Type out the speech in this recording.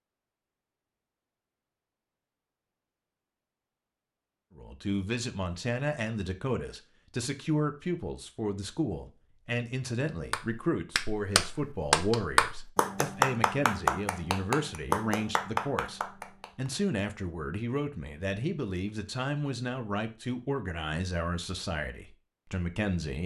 To visit Montana and the Dakotas to secure pupils for the school and incidentally recruits for his football warriors. F.A. Mackenzie of the university arranged the course, and soon afterward he wrote me that he believed the time was now ripe to organize our society. Dr. Mackenzie